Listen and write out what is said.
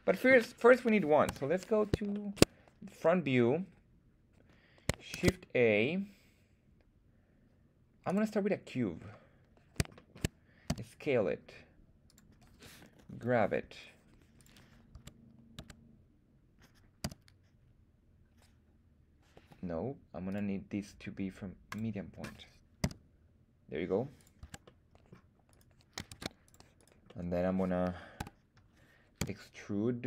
But first we need 1. So let's go to front view, Shift A. I'm going to start with a cube. Scale it. Grab it. No, I'm going to need this to be from median point. There you go. And then I'm going to extrude